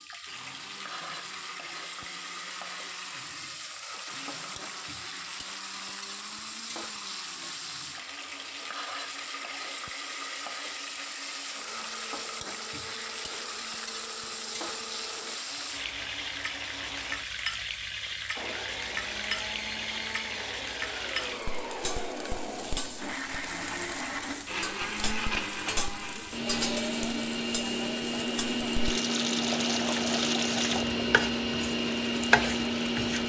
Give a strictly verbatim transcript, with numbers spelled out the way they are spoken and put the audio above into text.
(no speech)